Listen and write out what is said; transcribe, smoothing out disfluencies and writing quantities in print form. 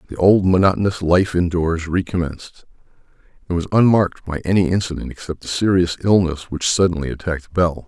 The old monotonous life indoors recommenced. It was unmarked by any incident except the serious illness which suddenly attacked Belle.